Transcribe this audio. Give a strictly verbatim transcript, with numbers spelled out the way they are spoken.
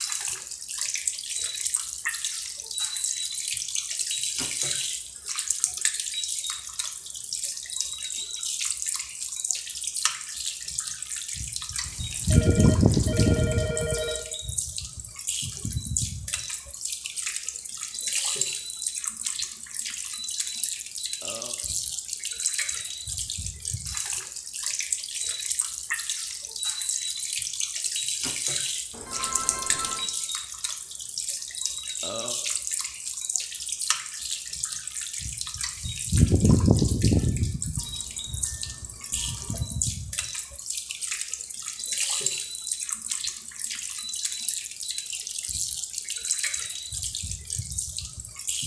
(no speech)